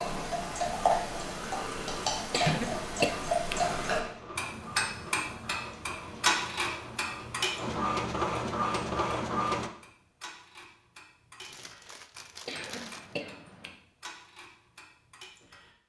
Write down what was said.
(no speech)